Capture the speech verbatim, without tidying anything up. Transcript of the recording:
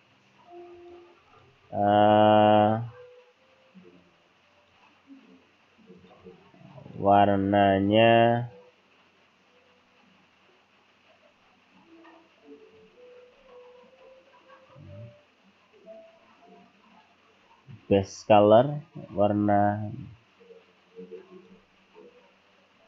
uh, warnanya base color, warna